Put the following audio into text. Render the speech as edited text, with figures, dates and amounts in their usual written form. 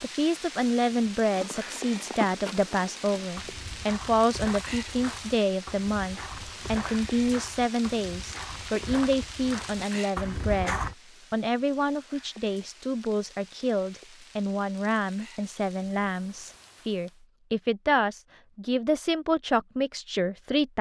The Feast of Unleavened Bread succeeds that of the Passover, and falls on the 15th day of the month, and continues 7 days, wherein they feed on unleavened bread, on every one of which days 2 bulls are killed, and 1 ram, and 7 lambs. Here, if it does, give the simple chalk mixture 3 times.